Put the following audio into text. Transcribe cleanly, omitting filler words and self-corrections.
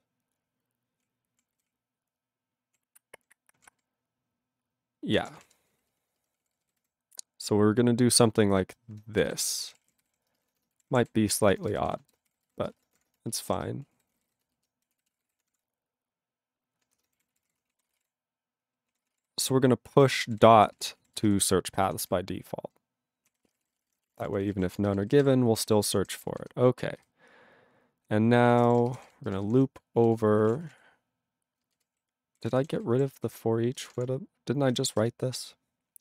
Yeah. So we're going to do something like this. Might be slightly odd, but it's fine. So we're going to push dot to search paths by default. That way, even if none are given, we'll still search for it. Okay. And now we're going to loop over. Did I get rid of the for each? Didn't I just write this?